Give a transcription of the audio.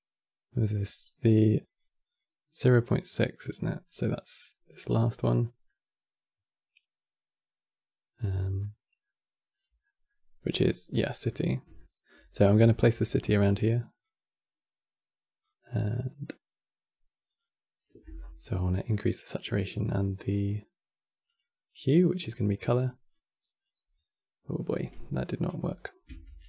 What is this? The 0.6, isn't it? So that's this last one. Which is, yeah, city. So I'm going to place the city around here. And so I want to increase the saturation and the hue, which is going to be color. Oh boy, that did not work.